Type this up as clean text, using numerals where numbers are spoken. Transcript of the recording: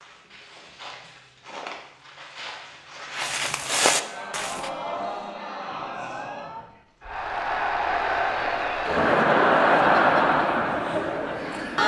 (no speech)